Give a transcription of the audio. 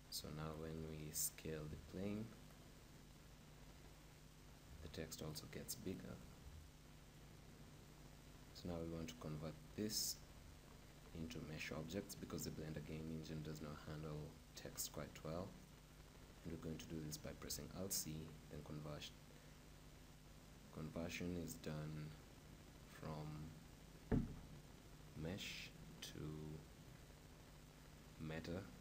So now when we scale the plane, the text also gets bigger. So now we want to convert this into mesh objects because the Blender game engine does not handle text quite well. And we're going to do this by pressing Alt-C, then conversion. Conversion is done from mesh to meta